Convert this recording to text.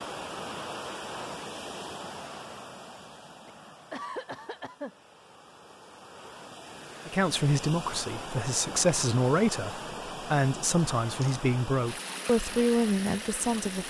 Counts for his democracy, for his success as an orator, and sometimes for his being broke. The three women at the center of the